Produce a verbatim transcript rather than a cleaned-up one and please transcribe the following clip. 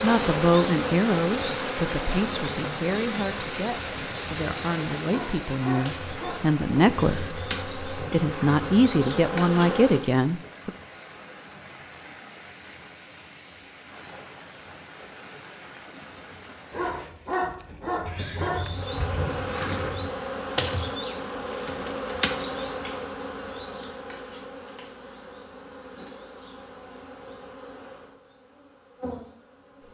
Not the bows and arrows, but the paints would be very hard to get, for there are no white people near. And the necklace, it is not easy to get one like it again.